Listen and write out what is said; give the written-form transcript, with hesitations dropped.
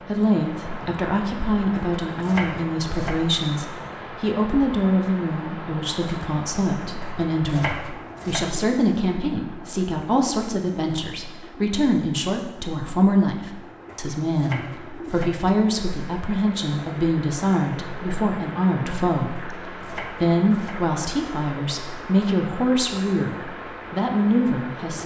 At length, after occupying about an hour in these preparations, he opened the door of the room in which the Vicomte slept, and entering: "We shall serve in a campaign, seek out all sorts of adventures, return, in short, to our former life. 'Tis man, for he fires with the apprehension of being disarmed before an armed foe. Then, whilst he fires, make your horse rear. That maneuver has